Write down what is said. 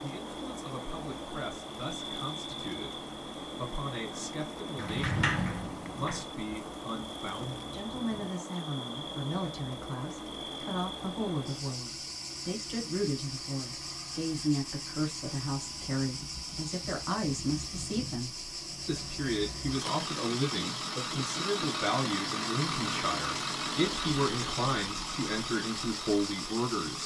The influence of a public press thus constituted upon a skeptical nation must be unbounded. Gentlemen of the Saint-Romain, or military class, cut off the whole of the world. They stood rooted to the floor, gazing at the curse of the House of Terry, as if their eyes must deceive them. This period, he was offered a living of considerable value in Lincolnshire, if he were inclined to enter into holy orders.